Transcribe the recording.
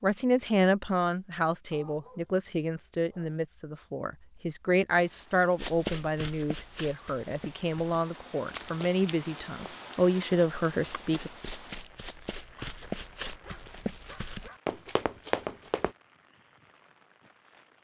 Resting his hand upon the house table, Nicholas Higgins stood in the midst of the floor, his great eyes startled open by the news he had heard as he came along the court from many busy tongues. Oh, you should have heard her speak.